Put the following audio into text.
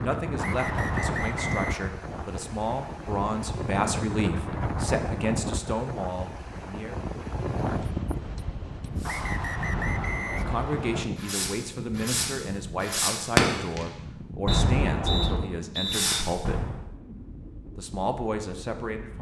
Nothing is left of this quaint structure but a small bronze bas-relief set against a stone wall near. The congregation either waits for the minister and his wife outside the door or stands until he has entered the pulpit. The small boys are separated from